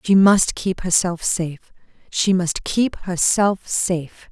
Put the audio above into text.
She must keep herself safe. She must keep herself safe.